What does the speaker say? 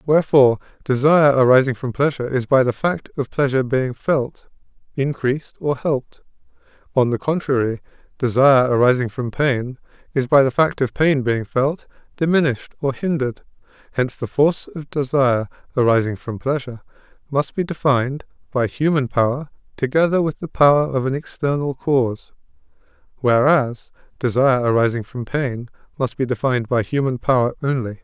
Wherefore, desire arising from pleasure is by the fact of pleasure being felt, increased or helped. On the contrary, desire arising from pain is by the fact of pain being felt, diminished or hindered. Hence the force of desire arising from pleasure must be defined by human power together with the power of an external cause, whereas desire arising from pain must be defined by human power only.